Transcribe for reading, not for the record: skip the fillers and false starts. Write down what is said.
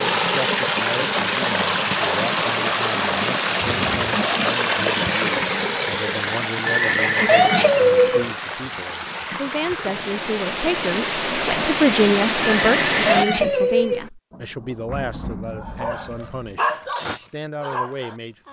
Discuss the similarities, between rap and Mexican slang over the years, and we've been wondering what would be entertaining to please the people. His ancestors, who were Quakers, went to Virginia from Berks County, Pennsylvania. I shall be the last to let it pass unpunished. Stand out of the way, mate.